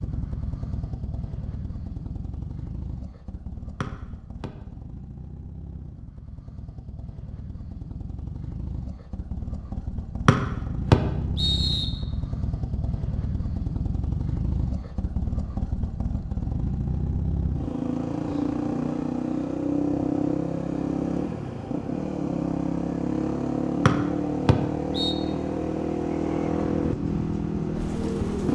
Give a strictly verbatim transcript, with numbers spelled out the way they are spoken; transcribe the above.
(no speech)